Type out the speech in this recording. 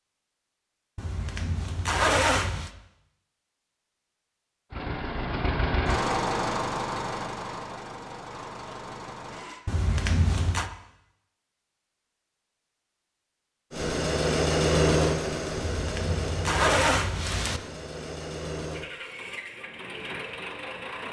(no speech)